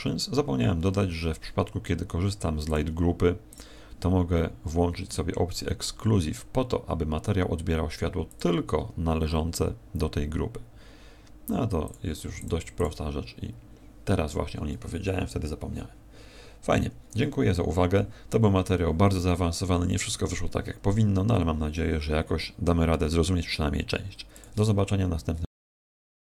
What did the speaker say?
Zapomniałem dodać, że w przypadku, kiedy korzystam z Light grupy, to mogę włączyć sobie opcję Exclusive po to, aby materiał odbierał światło tylko należące do tej grupy. No to jest już dość prosta rzecz i teraz właśnie o niej powiedziałem, wtedy zapomniałem. Fajnie, dziękuję za uwagę. To był materiał bardzo zaawansowany, nie wszystko wyszło tak jak powinno, no ale mam nadzieję, że jakoś damy radę zrozumieć przynajmniej część. Do zobaczenia następnym.